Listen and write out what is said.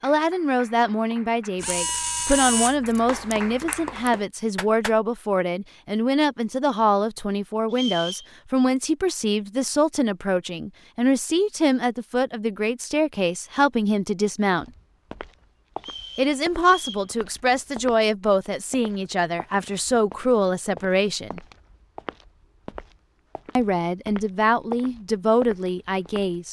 Aladdin rose that morning by daybreak, put on one of the most magnificent habits his wardrobe afforded, and went up into the hall of 24 windows, from whence he perceived the Sultan approaching, and received him at the foot of the great staircase, helping him to dismount. It is impossible to express the joy of both at seeing each other after so cruel a separation. I read, and devotedly I gazed.